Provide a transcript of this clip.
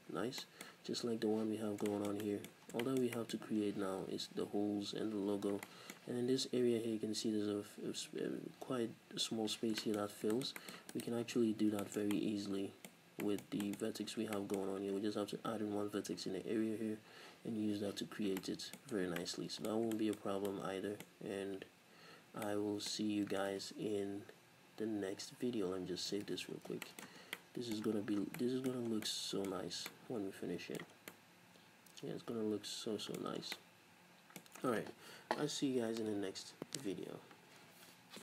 nice, just like the one we have going on here. All that we have to create now is the holes and the logo. And in this area here, you can see there's quite a small space here that fills. We can actually do that very easily with the vertex we have going on here. We just have to add in one vertex in the area here and use that to create it very nicely. So that won't be a problem either. And I will see you guys in the next video. Let me just save this real quick. This is gonna look so nice when we finish it. Yeah, it's gonna look so nice. Alright, I'll see you guys in the next video.